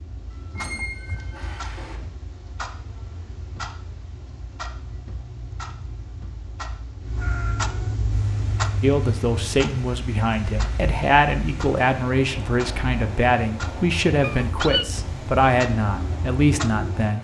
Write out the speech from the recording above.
As though Satan was behind him, and had an equal admiration for his kind of batting. We should have been quits, but I had not, at least not then.